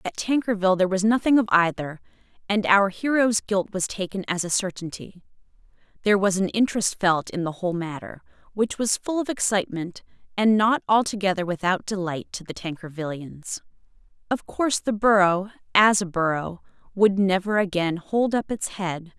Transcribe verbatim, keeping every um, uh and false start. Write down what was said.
At Tankerville there was nothing of either, and our hero's guilt was taken as a certainty. There was an interest felt in the whole matter, which was full of excitement, and not altogether without delight to the Tankervillians. Of course the borough, as a borough, would never again hold up its head,